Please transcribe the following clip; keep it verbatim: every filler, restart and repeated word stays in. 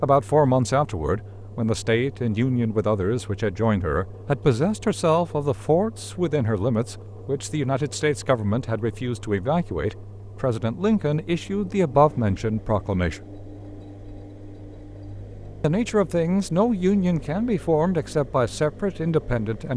About four months afterward, when the state, in union with others which had joined her, had possessed herself of the forts within her limits, which the United States government had refused to evacuate, President Lincoln issued the above-mentioned proclamation. In the nature of things, no union can be formed except by separate, independent, and